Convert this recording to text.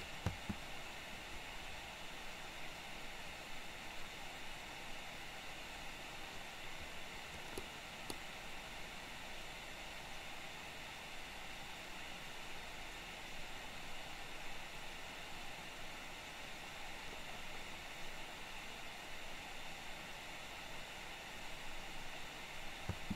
(no speech)